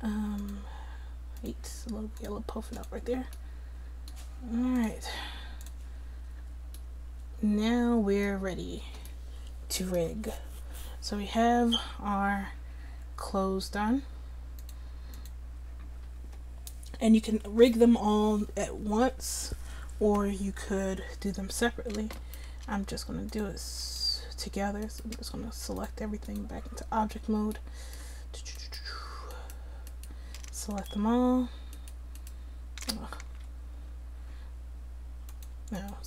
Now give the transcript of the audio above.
It's a little yellow puffing out right there. Alright. Now we're ready to rig. So we have our clothes done. And you can rig them all at once, or you could do them separately. I'm just going to do it together. So I'm just going to select everything back into object mode. Select them all. Now